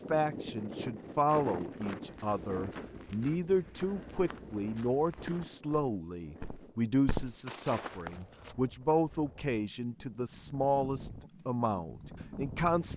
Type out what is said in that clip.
factions should follow each other, neither too quickly nor too slowly, reduces the suffering which both occasion to the smallest amount, and